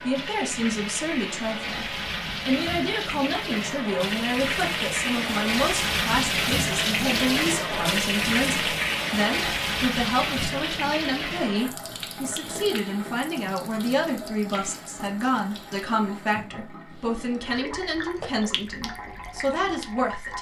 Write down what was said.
The affair seems absurdly trifling, and yet I dare call nothing trivial when I reflect that some of my most classic cases have had the least promising commencement. Then, with the help of some Italian employee, he succeeded in finding out where the other 3 busts had gone. The common factor, both in Kennington and in Kensington. So that is worth it.